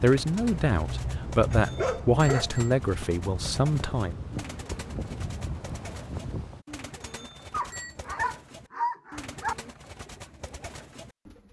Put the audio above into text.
There is no doubt but that wireless telegraphy will sometime